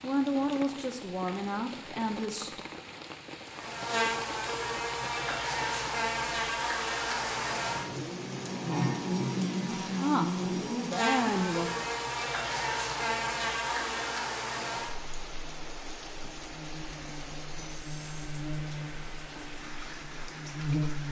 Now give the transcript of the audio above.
when the water was just warm enough and his bello.